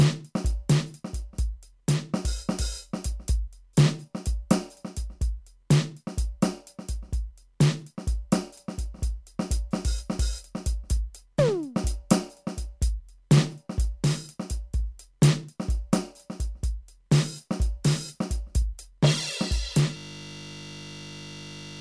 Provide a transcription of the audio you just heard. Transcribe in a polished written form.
(no speech)